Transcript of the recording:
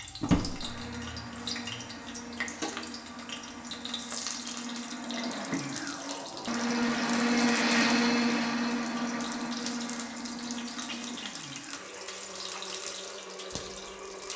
(no speech)